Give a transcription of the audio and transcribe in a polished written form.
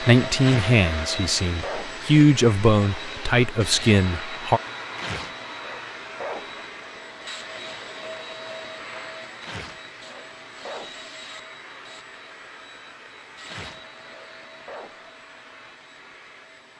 19 hands he seemed, huge of bone, tight of skin, hard.